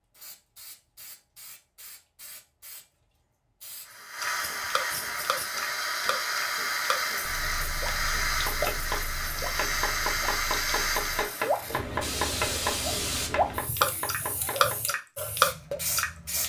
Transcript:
(no speech)